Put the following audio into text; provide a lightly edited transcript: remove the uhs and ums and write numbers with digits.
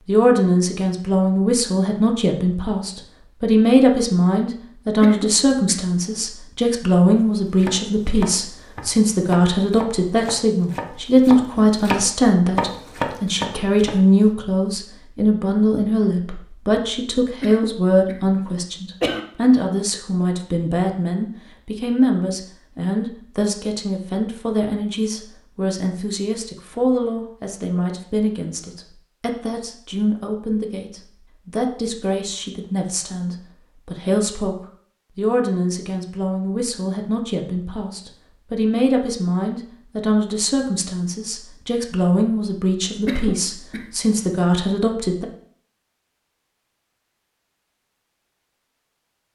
The ordinance against blowing a whistle had not yet been passed, but he made up his mind that under the circumstances Jack's blowing was a breach of the peace, since the guard had adopted that signal. She did not quite understand that, and she carried her new clothes in a bundle in her lap. But she took Hale's word unquestioned, and others who might have been bad men became members, and, thus getting a vent for their energies, were as enthusiastic for the law as they might have been against it. At that, June opened the gate. That disgrace she could never stand, but Hale spoke. The ordinance against blowing a whistle had not yet been passed, but he made up his mind that under the circumstances Jack's blowing was a breach of the peace, since the guard had adopted that.